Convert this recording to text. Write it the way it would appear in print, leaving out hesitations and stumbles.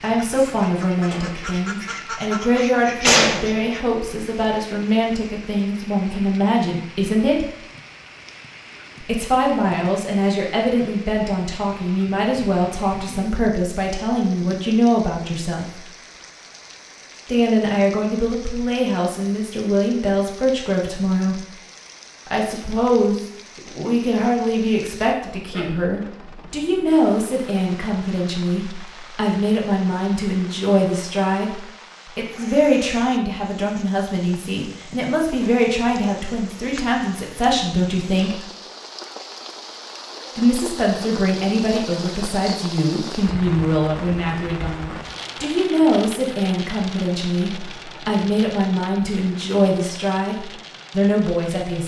I am so fond of romantic things, and a graveyard filled with buried hopes is about as romantic a thing as one can imagine, isn't it? It's 5 miles, and as you're evidently bent on talking, you might as well talk to some purpose by telling me what you know about yourself. Dan and I are going to build a playhouse in Mr. William Bell's birch grove tomorrow. I suppose we can hardly be expected to keep her. Do you know, said Anne confidentially, I've made up my mind to enjoy this drive. It's very trying to have a drunken husband, you see, and it must be very trying to have twins 3 times in succession, don't you think? Did Mrs. Spencer bring anybody over besides you? Continued Marilla when Matthew had gone. Do you know, said Anne confidentially, I've made up my mind to enjoy this drive. There are no boys at the